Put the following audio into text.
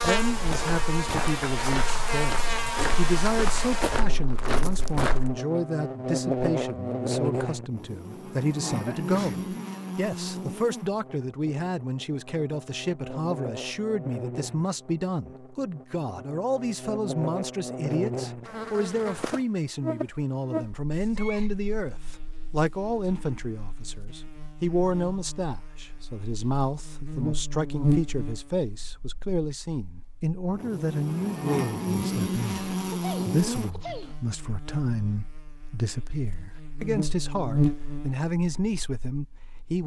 Then, as happens to people of Leith's day, he desired so passionately once more to enjoy that dissipation he was so accustomed to that he decided to go. Yes, the first doctor that we had when she was carried off the ship at Havre assured me that this must be done. Good God, are all these fellows monstrous idiots? Or is there a Freemasonry between all of them from end to end of the earth? Like all infantry officers, he wore no mustache, so that his mouth, the most striking feature of his face, was clearly seen. In order that a new world may step in, this world must for a time disappear. Against his heart, and having his niece with him,